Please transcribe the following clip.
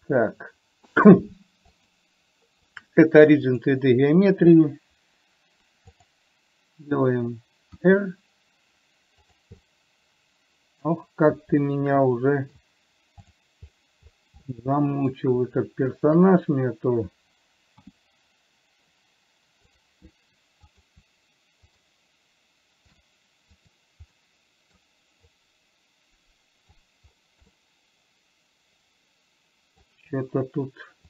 Так. Это Origin 3D геометрии. Делаем R. Ох, как ты меня уже замучил, этот персонаж мне то. Что-то тут